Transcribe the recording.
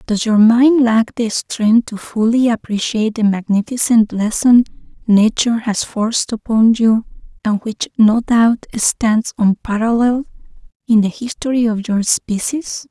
Does your mind lack the strength to fully appreciate the magnificent lesson nature has forced upon you, and which no doubt stands unparalleled in the history of your species?